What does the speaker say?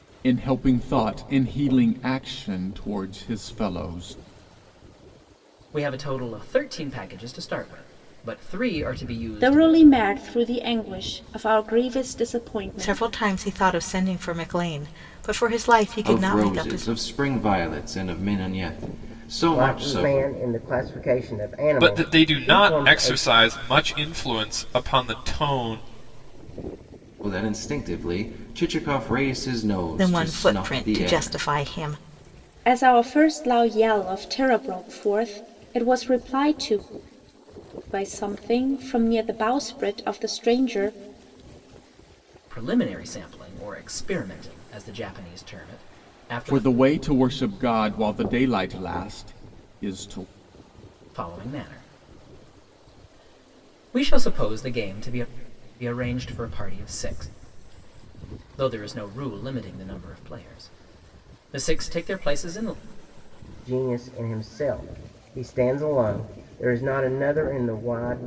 in helping thought, in healing action towards his fellows. We have a total of 13 packages to start with, but 3 are to be used thoroughly mad through the anguish of our grievous disappointment. Several times he thought of sending for McLean, but for his life he could not make up his... Of spring violets and of mignonette. So much so in the classification of animals, but that they do not exercise much influence upon the tone. Well, then instinctively, Chichikov raised his nose then one footprint to justify him. As our first loud yell of terror broke forth, it was replied to by something from near the bowsprit of the stranger. Preliminary sampling, or experimenting, as the Japanese term it. For the way to worship God while the daylight lasts is to following manner. We shall suppose the game to be arranged for a party of 6, though there is no rule limiting the number of players. The 6 take their places in the genius in himself. He stands alone. There is not another in the wide